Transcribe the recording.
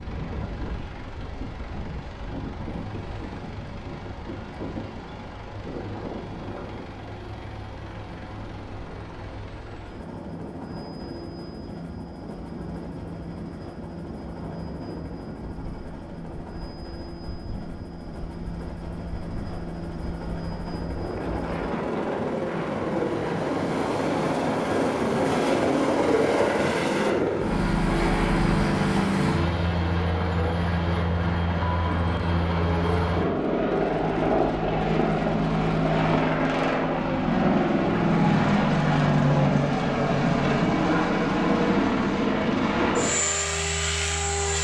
(no speech)